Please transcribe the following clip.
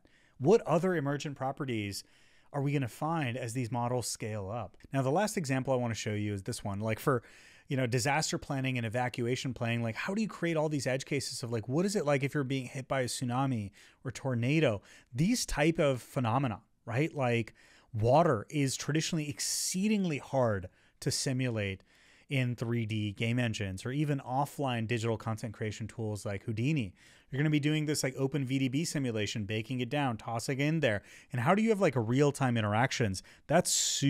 What other emergent properties are we going to find as these models scale up? Now, the last example I want to show you is this one. Like for, disaster planning and evacuation planning, like how do you create all these edge cases of like, what is it like if you're being hit by a tsunami or tornado? These type of phenomena, right? Like water is traditionally exceedingly hard to simulate in 3D game engines or even offline digital content creation tools like Houdini. You're going to be doing this like OpenVDB simulation, baking it down, tossing it in there. And how do you have like real-time interactions? That's super